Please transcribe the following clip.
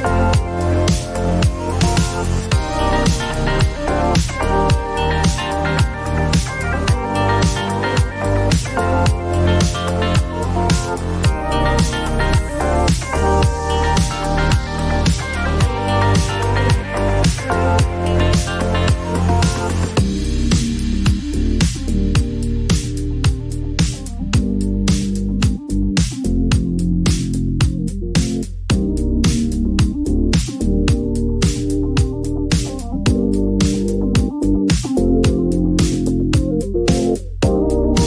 (no speech)